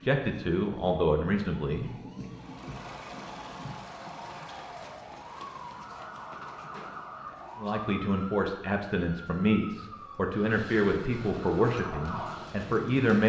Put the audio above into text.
objected to, although unreasonably. Likely to enforce abstinence from meats, or to interfere with people for worshiping, and for either